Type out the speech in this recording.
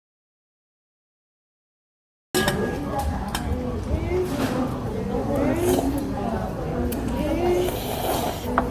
(no speech)